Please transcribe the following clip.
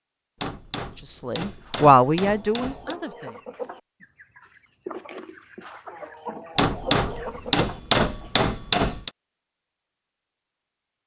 consciously while we are doing other things.